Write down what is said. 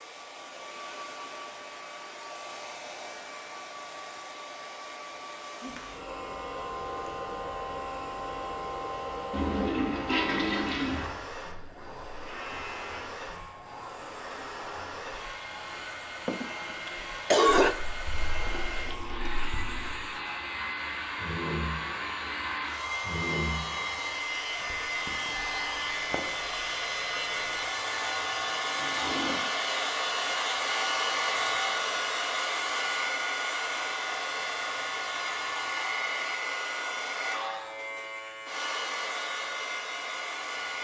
(no speech)